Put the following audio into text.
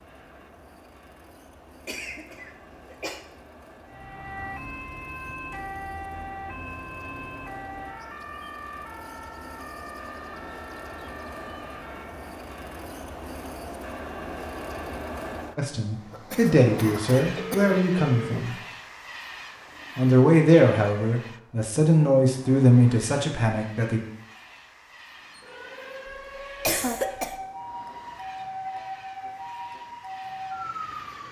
Question. Good day, dear sir. Where are you coming from? On their way there, however, a sudden noise threw them into such a panic that they